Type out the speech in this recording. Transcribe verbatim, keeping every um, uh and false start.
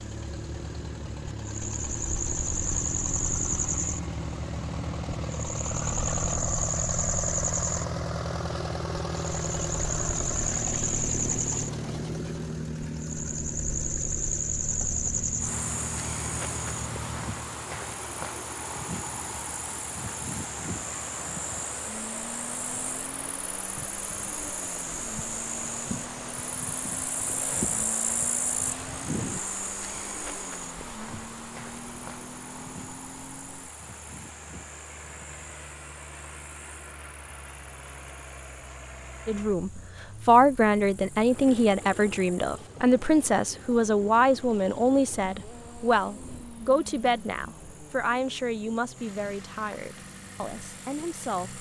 room, far grander than anything he had ever dreamed of. And the princess, who was a wise woman, only said, "Well, go to bed now, for I am sure you must be very tired." Alice and himself